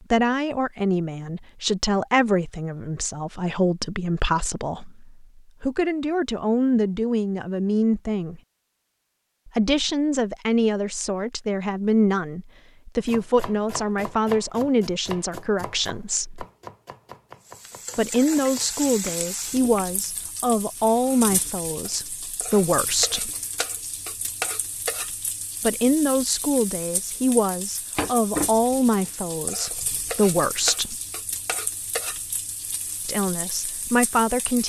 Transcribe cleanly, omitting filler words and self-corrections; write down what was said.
That I or any man should tell everything of himself I hold to be impossible. Who could endure to own the doing of a mean thing? Additions of any other sort there have been none. The few footnotes are my father's own additions or corrections. But in those school days he was, of all my foes, the worst. But in those school days he was, of all my foes, the worst. Illness, my father continued